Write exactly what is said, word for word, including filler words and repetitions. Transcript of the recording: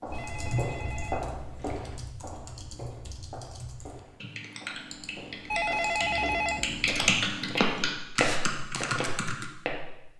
(no speech)